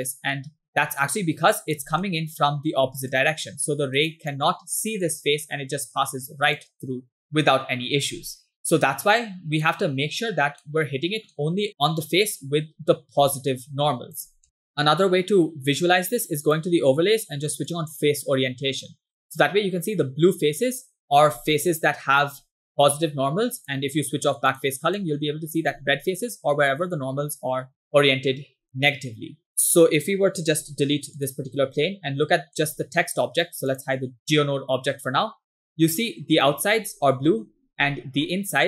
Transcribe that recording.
this, and that's actually because it's coming in from the opposite direction. So the ray cannot see this face and it just passes right through without any issues. So that's why we have to make sure that we're hitting it only on the face with the positive normals. Another way to visualize this is going to the overlays and just switching on face orientation. So that way you can see the blue faces are faces that have positive normals. And if you switch off backface culling, you'll be able to see that red faces are wherever the normals are oriented negatively. So if we were to just delete this particular plane and look at just the text object, so let's hide the GeoNode object for now, you see the outsides are blue and the insides